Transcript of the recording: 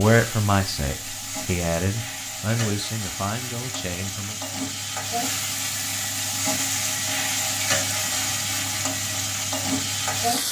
Wear it for my sake, he added, unloosing the fine gold chain from his neck.